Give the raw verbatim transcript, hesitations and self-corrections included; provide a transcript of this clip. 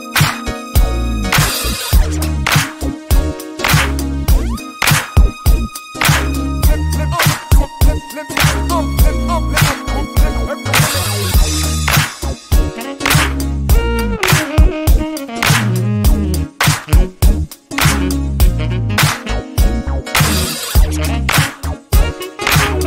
(no speech)